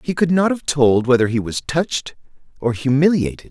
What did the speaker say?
He could not have told whether he was touched or humiliated.